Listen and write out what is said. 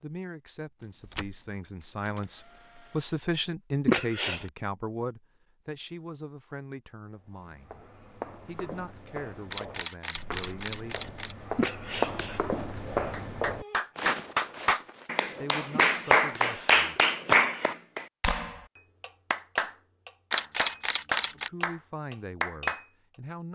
The mere acceptance of these things in silence was sufficient indication to Cowperwood that she was of a friendly turn of mind. He did not care to rifle them willy-nilly. They would not suffer justly. How truly fine they were, and how